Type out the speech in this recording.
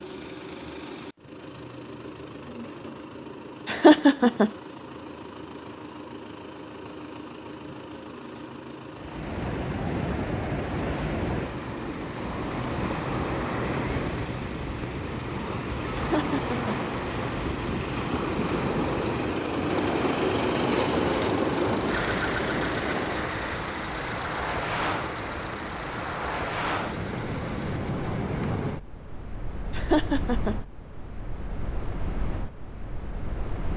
(no speech)